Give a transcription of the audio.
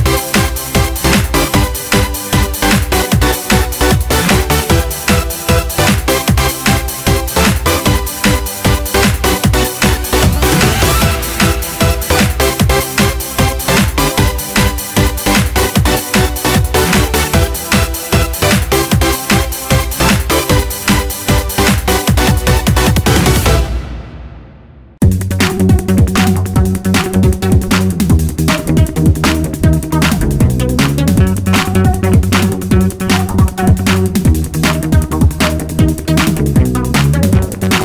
(no speech)